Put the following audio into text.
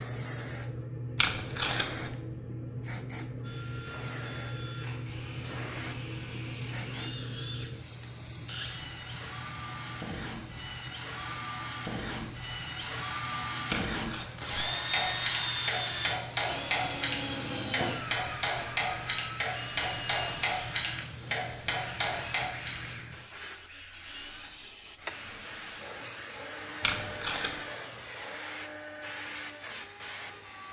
(no speech)